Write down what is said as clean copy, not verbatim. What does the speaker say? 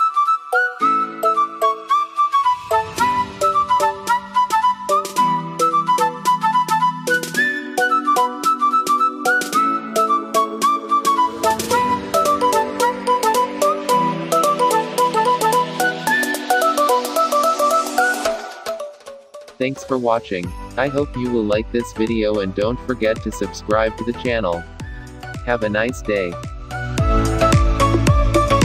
Thanks for watching. I hope you will like this video and don't forget to subscribe to the channel. Have a nice day.